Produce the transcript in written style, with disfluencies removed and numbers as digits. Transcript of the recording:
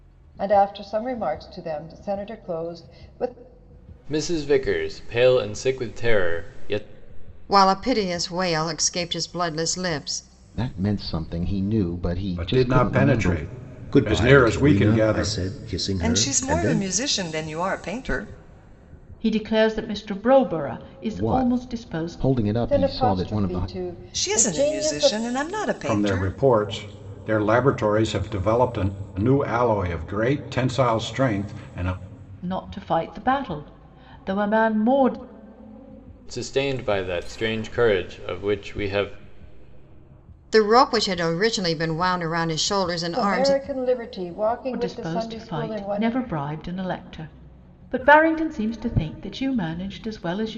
And after some remarks to them the Senator closed with Mrs. Vickers, pale and sick with terror, yet while a piteous wail escaped his bloodless lips. That meant something, he knew, but he just did not penetrate. Goodbye, as near as we can gather, I said, kissing her. And she's more of a musician than you are a painter. He declares that Mr. Browborough is almost disposed. Holding it up, he saw that one of the... She isn't a musician, and I'm not a painter. From their reports, their laboratories have developed a new alloy of great tensile strength and not to fight the battle, though a man more... Sustained by that strange courage of which we have... The rope which had originally been wound around his shoulders and arms... American liberty, walking with the Sunday school in one... never bribed an elector. But Barrington seems to think that you managed as well as you...